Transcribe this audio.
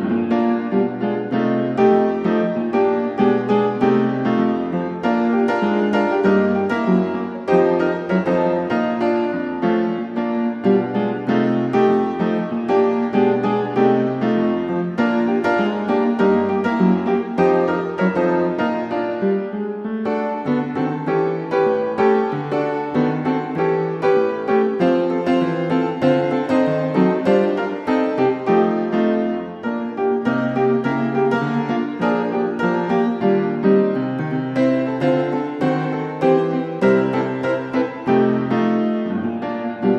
(no speech)